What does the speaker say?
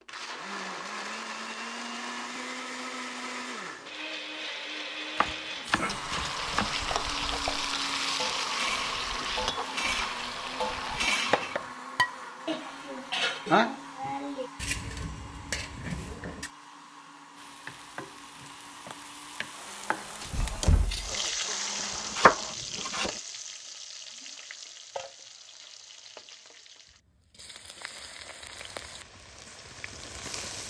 Hah?